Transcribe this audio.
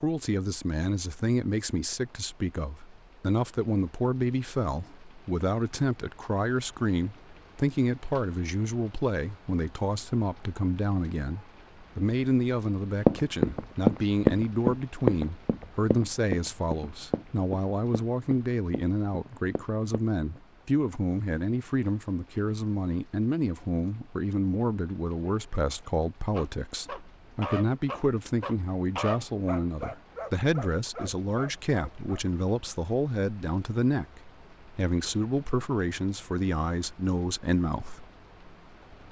cruelty of this man is a thing it makes me sick to speak of, enough that when the poor baby fell, without attempt at cry or scream, thinking it part of his usual play when they tossed him up to come down again, the maid in the oven of the back kitchen, not being any door between, heard them say as follows: "Now while I was walking daily in and out great crowds of men, few of whom had any freedom from the cares of money, and many of whom were even morbid with a worse pest called politics, I could not be quit of thinking how we jostle one another. The headdress is a large cap which envelops the whole head down to the neck, having suitable perforations for the eyes, nose, and mouth.